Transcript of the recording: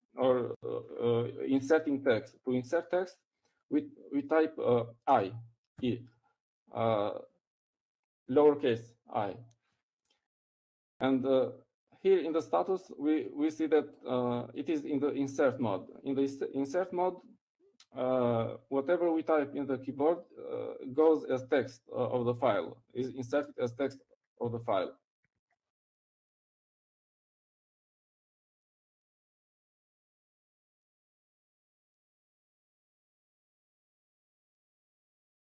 or inserting text. To insert text, we type lowercase I. And here in the status, we see that it is in the insert mode. In the insert mode, whatever we type in the keyboard goes as text of the file, is inserted as text of the file.